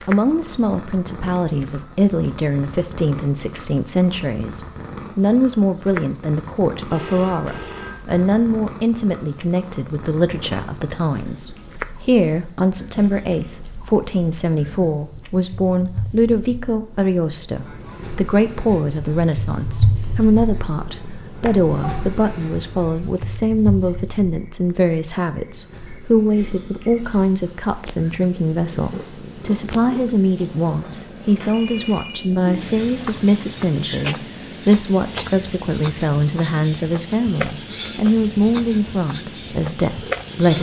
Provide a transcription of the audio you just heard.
Among the smaller principalities of Italy during the 15th and 16th centuries, none was more brilliant than the court of Ferrara, and none more intimately connected with the literature of the times. Here, on September 8, 1474, was born Ludovico Ariosto, the great poet of the Renaissance. From another part, Beddoe, the butler, was followed with the same number of attendants in various habits, who waited with all kinds of cups and drinking vessels. To supply his immediate wants, he sold his watch, and by a series of misadventures, this watch subsequently fell into the hands of his family, and he was mourned in France as death.